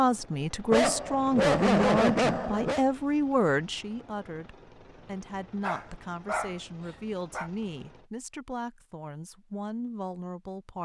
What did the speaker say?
caused me to grow stronger and larger by every word she uttered. And had not the conversation revealed to me Mr. Blackthorn's one vulnerable part,